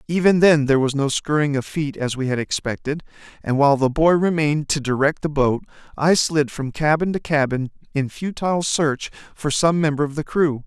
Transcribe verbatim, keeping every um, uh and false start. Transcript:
Even then, there was no scurrying of feet as we had expected, and while the boy remained to direct the boat, I slid from cabin to cabin in futile search for some member of the crew.